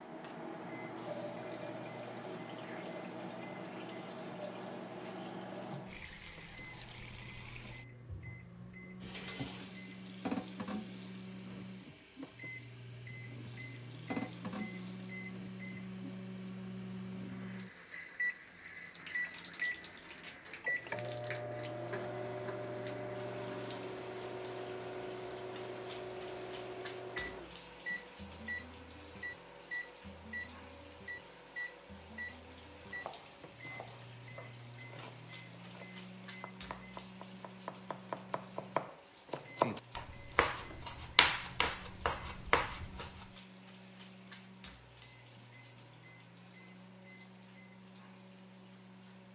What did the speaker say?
(no speech)